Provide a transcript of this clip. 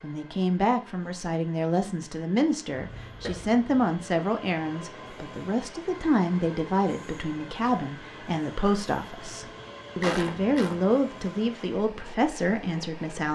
When they came back from reciting their lessons to the minister, she sent them on several errands, but the rest of the time they divided between the cabin and the post office. "You will be very loath to leave the old professor," answered Miss Allen.